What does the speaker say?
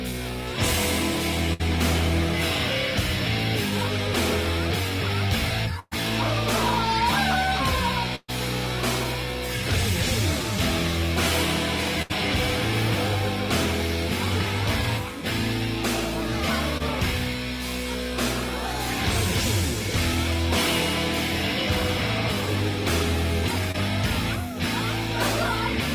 (no speech)